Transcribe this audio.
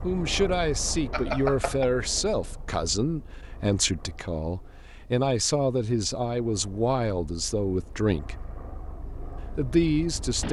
"Whom should I seek but your fair self, cousin?" answered Tikal, and I saw that his eye was wild as though with drink. These, to